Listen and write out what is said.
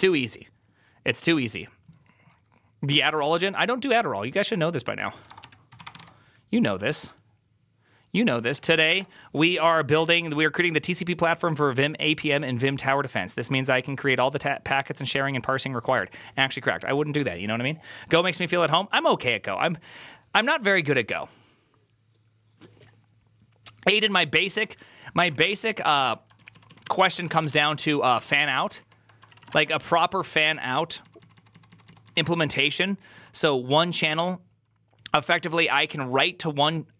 Too easy. It's too easy. The Adderallogen? I don't do Adderall. You guys should know this by now. You know this. You know this. Today, we are creating the TCP platform for Vim APM and Vim Tower Defense. This means I can create all the packets and sharing and parsing required. Actually cracked. I wouldn't do that. You know what I mean? Go makes me feel at home. I'm okay at Go. I'm not very good at Go. Aiden, my basic question comes down to fan out, like a proper fan out implementation. So one channel, effectively, I can write to one